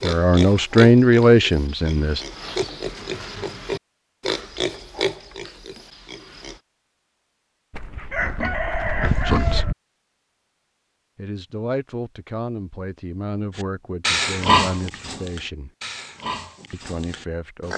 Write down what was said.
There are no strained relations in this. It is delightful to contemplate the amount of work which is being done at the station. The 25th of